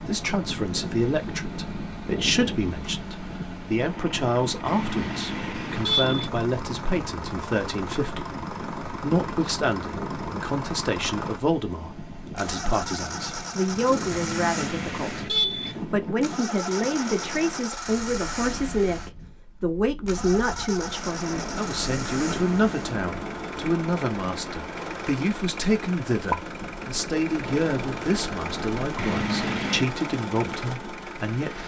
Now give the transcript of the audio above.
this transference of the electorate, it should be mentioned, the Emperor Charles afterwards confirmed by letters patent in 1350, notwithstanding the contestation of Voldemar and his partisans. The yoke was rather difficult, but when he had laid the traces over the horse's neck, the weight was not too much for him. I will send you into another town, to another master. The youth was taken thither, and stayed a year with this master likewise, cheated and robbed him, and yet